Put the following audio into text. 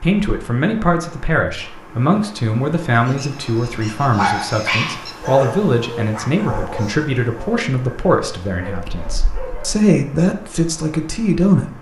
came to it from many parts of the parish, amongst whom were the families of 2 or 3 farmers of substance, while the village and its neighborhood contributed a portion of the poorest of their inhabitants. Say, that fits like a T, don't it?